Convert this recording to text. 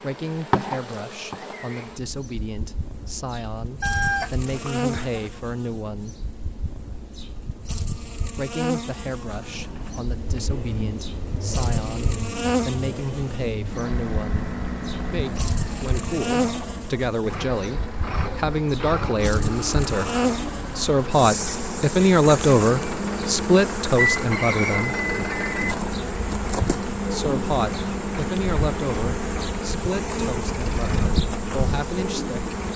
breaking the hairbrush on the disobedient scion, then making him pay for a new one. Breaking the hairbrush on the disobedient scion, then making him pay for a new one. Bake, when cool, together with jelly, having the dark layer in the center. Serve hot. If any are left over, split, toast, and butter them. Serve hot. If any are left over, split, toast, and butter them. Roll half an inch thick